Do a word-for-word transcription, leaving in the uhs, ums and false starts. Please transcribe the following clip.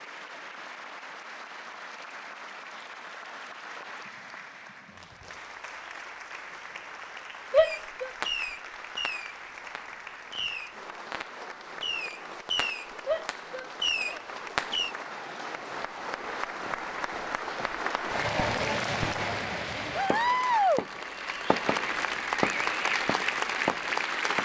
(no speech)